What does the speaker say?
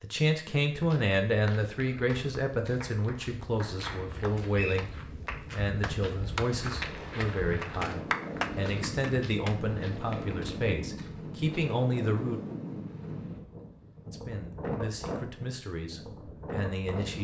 The chant came to an end, and the three gracious epithets in which it closes were full of wailing, and the children's voices were very high, and extended the open and popular space, keeping only the root spin, the secret mysteries, and the initiation.